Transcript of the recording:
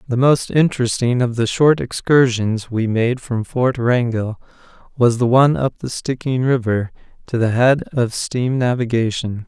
The most interesting of the short excursions we made from Fort Wrangell was the one up the Stickeen River to the head of steam navigation.